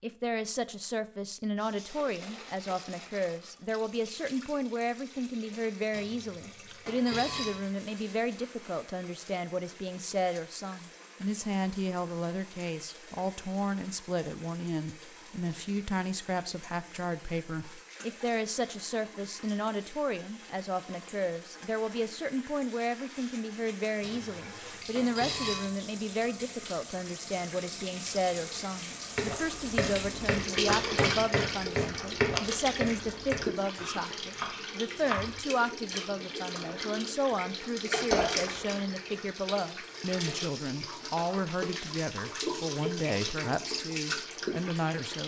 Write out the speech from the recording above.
If there is such a surface in an auditorium, as often occurs, there will be a certain point where everything can be heard very easily, but in the rest of the room it may be very difficult to understand what is being said or sung. In his hand he held a leather case, all torn and split at one end, and a few tiny scraps of half-charred paper. If there is such a surface in an auditorium, as often occurs, there will be a certain point where everything can be heard very easily, but in the rest of the room it may be very difficult to understand what is being said or sung. The first of these overtones is the octave above the fundamental, the second is the fifth above this octave, the third 2 octaves above the fundamental, and so on through the series as shown in the figure below. Men, children, all were herded together, for one day, perhaps 2, and a night or so,